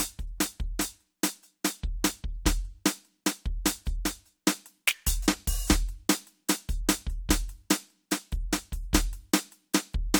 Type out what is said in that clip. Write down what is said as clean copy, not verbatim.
(no speech)